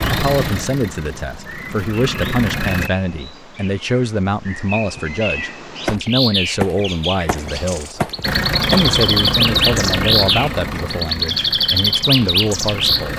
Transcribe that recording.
Apollo consented to the test, for he wished to punish Pan's vanity, and they chose the mountain Tmolus for judge, since no one is so old and wise as the hills. Then he said he was going to tell them a little about that beautiful language, and he explained the rule of participles.